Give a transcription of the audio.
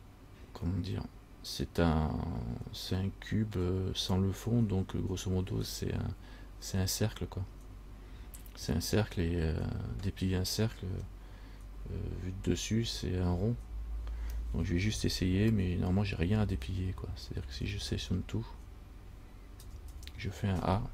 comment dire, c'est un cube sans le fond, donc grosso modo c'est un cercle, quoi. C'est un cercle, et déplier un cercle vu de dessus c'est un rond. Donc je vais juste essayer, mais normalement j'ai rien à déplier, quoi. C'est à dire que si je sélectionne tout, je fais un A,